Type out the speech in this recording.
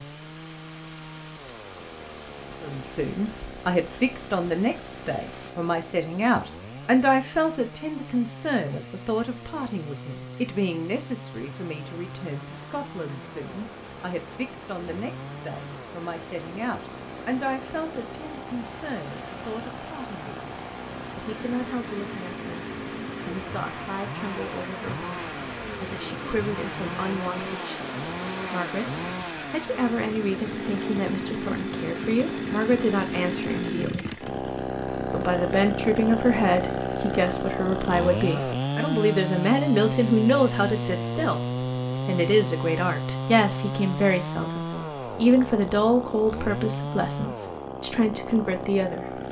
Soon I had fixed on the next day for my setting out, and I felt a tender concern at the thought of parting with him, it being necessary for me to return to Scotland soon. I had fixed on the next day for my setting out, and I felt a tender concern at the thought of parting with him. He could not help looking at her, and he saw a sigh tremble over her heart, as if she quivered in some unwonted chill. "Margaret, had you ever any reason for thinking that Mr. Thornton cared for you?" Margaret did not answer immediately, but by the bent drooping of her head, he guessed what her reply would be. "I don't believe there's a man in Milton who knows how to sit still, and it is a great art." Yes, he came very seldom, even for the dull, cold purpose of lessons, each trying to convert the other.